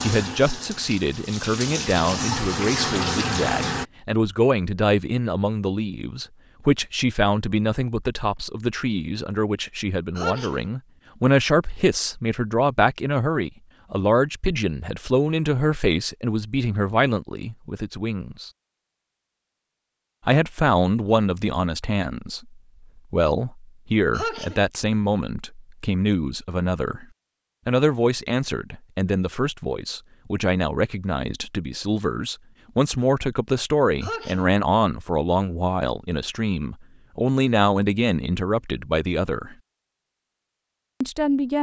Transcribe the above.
He had just succeeded in curving it down into a graceful zigzag, and was going to dive in among the leaves, which she found to be nothing but the tops of the trees under which she had been wandering, when a sharp hiss made her draw back in a hurry. A large pigeon had flown into her face and was beating her violently with its wings. I had found one of the honest hands. Well, here, at that same moment, came news of another. Another voice answered, and then the first voice, which I now recognized to be Silver's, once more took up the story, and ran on for a long while in a stream, only now and again interrupted by the other. Und dann begann